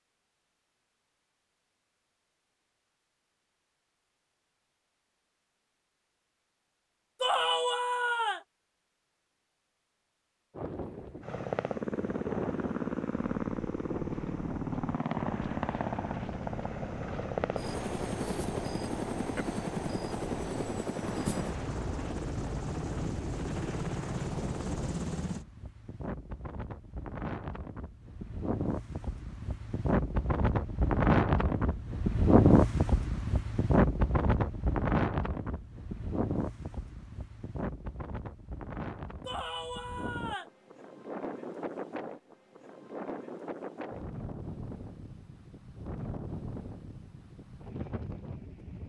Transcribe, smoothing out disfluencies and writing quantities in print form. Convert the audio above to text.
(no speech)